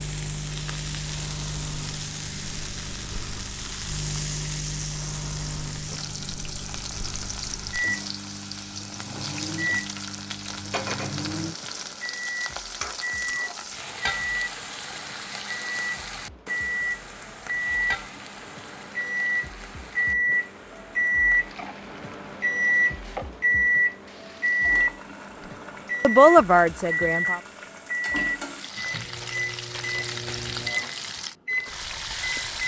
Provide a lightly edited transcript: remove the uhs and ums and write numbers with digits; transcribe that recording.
The boulevard, said Grandpa.